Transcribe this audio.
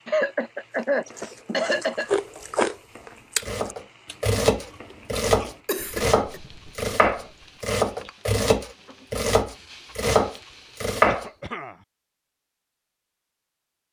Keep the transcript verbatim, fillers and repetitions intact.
(no speech)